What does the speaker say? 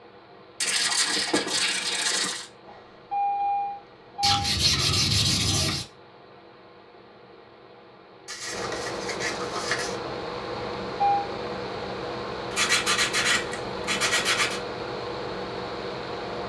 (no speech)